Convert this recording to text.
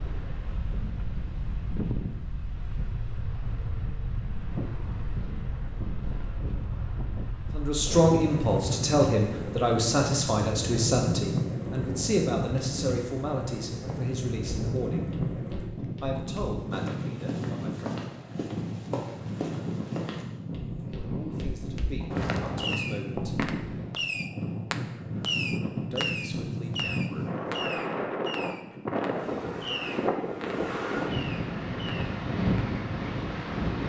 Under a strong impulse to tell him that I was satisfied as to his sanity, and would see about the necessary formalities for his release in the morning. I am told, madam reader, by my friend, all things that have been up to this moment. Don't swiftly downward.